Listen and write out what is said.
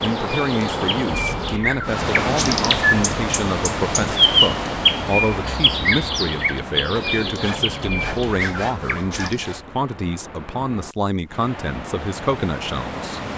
In preparing these for use, he manifested all the ostentation of a professed cook, although the chief mystery of the affair appeared to consist in pouring water in judicious quantities upon the slimy contents of his cocoanut shells.